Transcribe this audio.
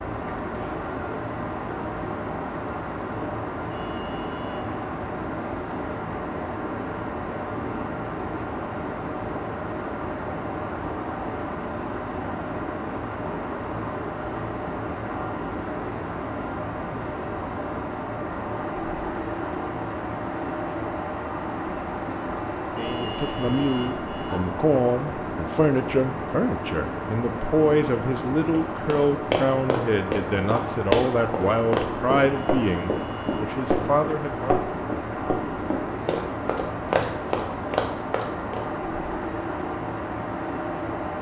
Took my mule and the corn and furniture in the poise of his little curled crowned head. Did there not sit all that wild pride of being which his father had brought?